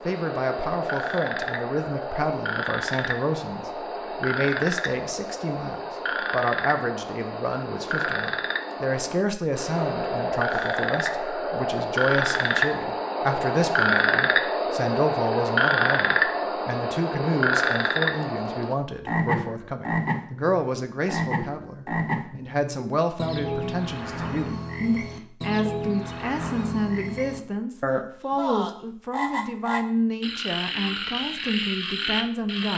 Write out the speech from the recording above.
favoured by a powerful current and the rhythmic paddling of our Santa Rosans, we made this day 60 miles, but our average daily run was 51. There is scarcely a sound in a tropical forest, which is joyous and cheery. After this promenade, Sandoval was another man, and the 2 canoes and 4 Indians we wanted were forthcoming. The girl was a graceful paddler, and had some well-founded pretensions to beauty. As to its essence and existence, follows from the divine nature and constantly depends on God.